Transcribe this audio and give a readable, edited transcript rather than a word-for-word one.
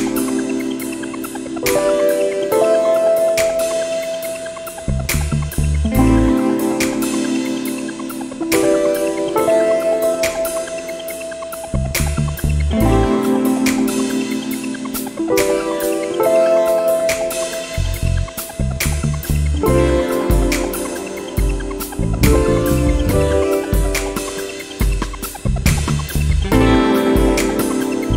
(no speech)